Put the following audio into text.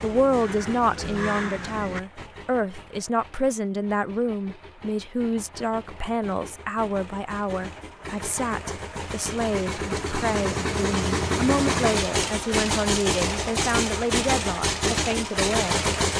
The world is not in yonder tower. Earth is not prisoned in that room, mid whose dark panels, hour by hour, I've sat, the slave and prey of gloom. A moment later, as he went on reading, they found that Lady Dedlock had fainted away.